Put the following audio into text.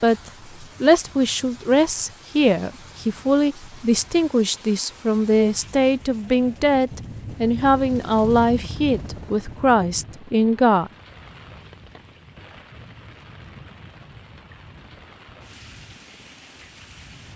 But lest we should rest here, He fully distinguished this from the state of being dead and having our life hid with Christ in God.